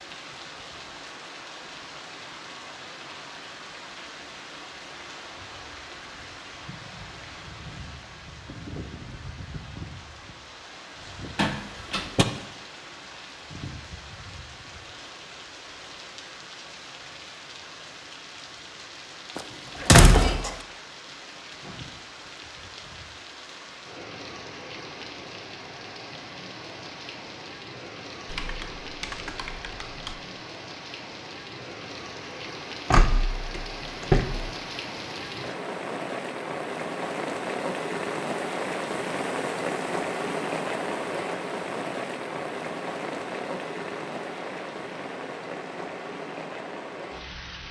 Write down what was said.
(no speech)